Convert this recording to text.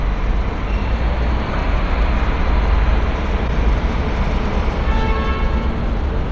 (no speech)